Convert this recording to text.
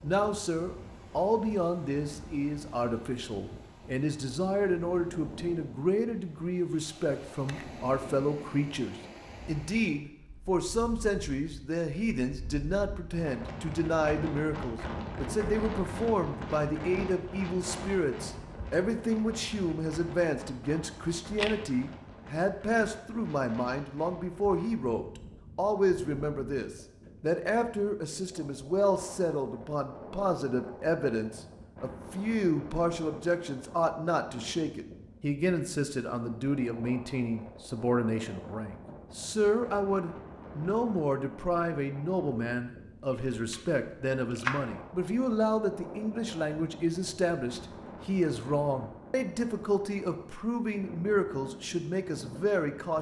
Now, sir, all beyond this is artificial and is desired in order to obtain a greater degree of respect from our fellow creatures. Indeed, for some centuries, the heathens did not pretend to deny the miracles, but said they were performed by the aid of evil spirits. Everything which Hume has advanced against Christianity had passed through my mind long before he wrote. Always remember this, that after a system is well settled upon positive evidence, a few partial objections ought not to shake it. He again insisted on the duty of maintaining subordination of rank. Sir, I would no more deprive a nobleman of his respect than of his money. But if you allow that the English language is established, he is wrong. The difficulty of proving miracles should make us very cautious.